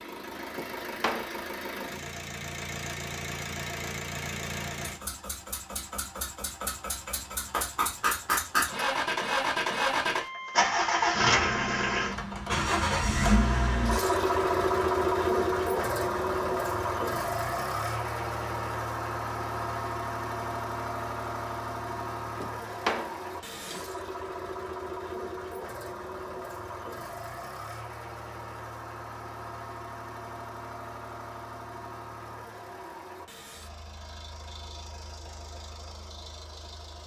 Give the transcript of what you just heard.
(no speech)